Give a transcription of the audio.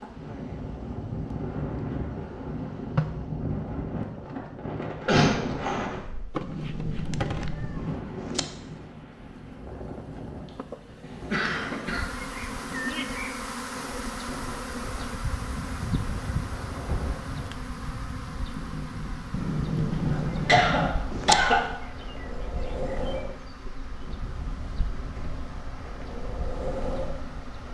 (no speech)